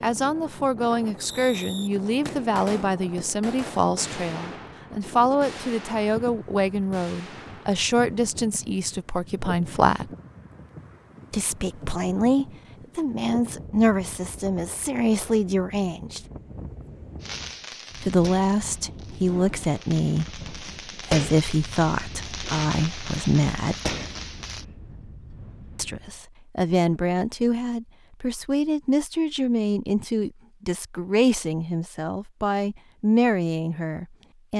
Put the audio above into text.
As on the foregoing excursion, you leave the valley by the Yosemite Falls Trail and follow it to the Tioga Wagon Road, a short distance east of Porcupine Flat. To speak plainly, the man's nervous system is seriously deranged. To the last, he looks at me as if he thought I was mad. A Van Brandt who had persuaded Mr. Germain into disgracing himself by marrying her,